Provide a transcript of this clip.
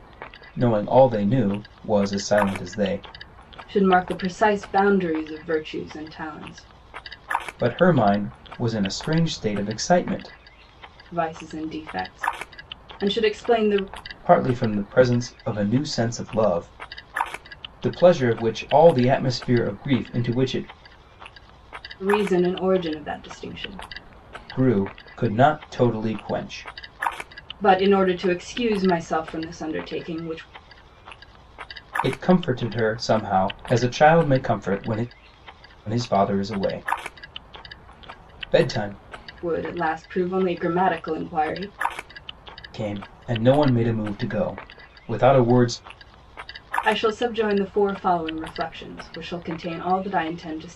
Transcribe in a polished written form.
knowing all they knew, was as silent as they, should mark the precise boundaries of virtues and talents. But her mind was in a strange state of excitement, vices and defects, and should explain partly from the presence of a new sense of love, the pleasure of which all the atmosphere of grief into which it reason and origin of that distinction grew could not totally quench. But in order to excuse myself from this undertaking, which it comforted her somehow, as a child may comfort when his father is away. Bedtime would at last prove only a grammatical inquiry. Came, and no one made a move to go. Without a word, I shall subjoin the 4 following reflections, which shall contain all that I intend to say.